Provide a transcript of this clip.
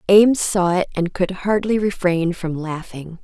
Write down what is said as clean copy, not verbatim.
Ames saw it and could hardly refrain from laughing.